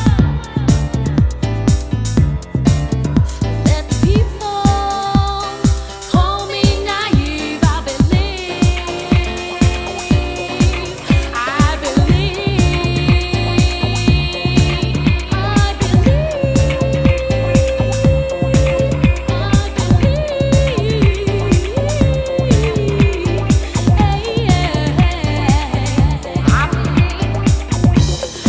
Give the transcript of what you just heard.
(no speech)